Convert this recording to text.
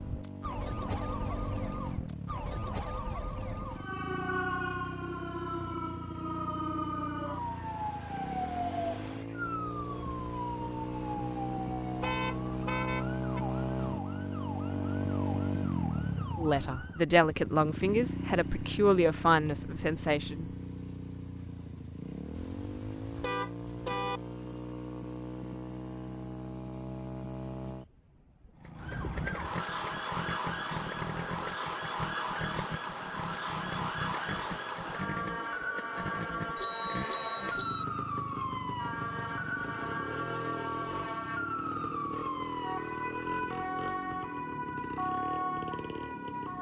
Letter. The delicate long fingers had a peculiar fineness of sensation.